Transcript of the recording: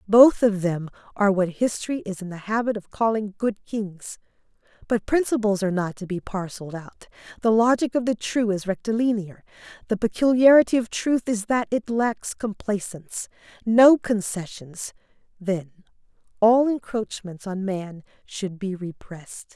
Both of them are what history is in the habit of calling good kings. But principles are not to be parceled out. The logic of the true is rectilinear. The peculiarity of truth is that it lacks complacence. No concessions. Then, all encroachments on man should be repressed.